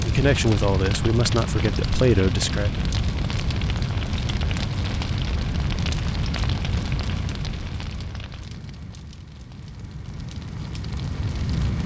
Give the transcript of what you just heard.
In connection with all this, we must not forget that Plato described